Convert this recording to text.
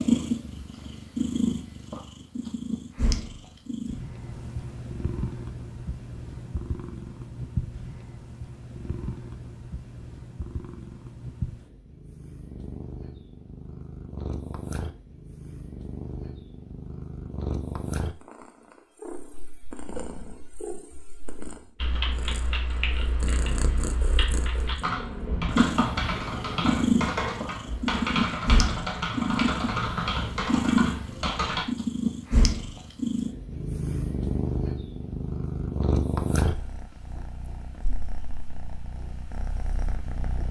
(no speech)